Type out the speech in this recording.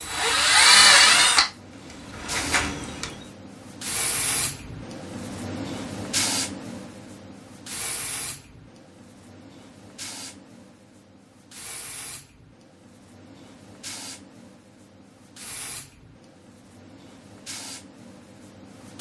(no speech)